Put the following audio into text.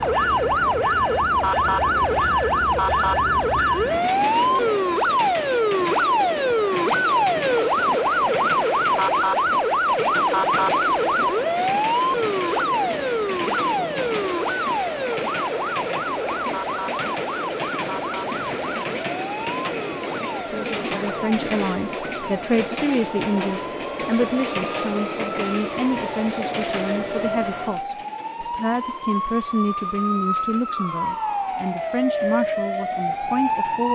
Their French allies, their trade seriously injured, and with little chance of gaining any advantageous return for the heavy cost, D'Estrades came personally to bring the news to Luxemburg, and the French marshal was on the point of forwarding